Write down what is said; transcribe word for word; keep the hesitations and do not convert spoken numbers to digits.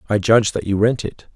I judge that you rent it.